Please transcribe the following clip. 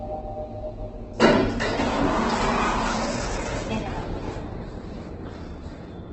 (no speech)